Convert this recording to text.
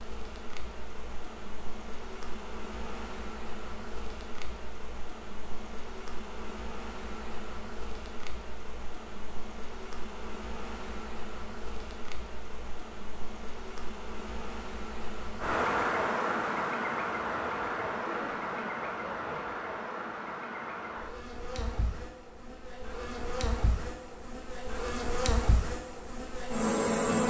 (no speech)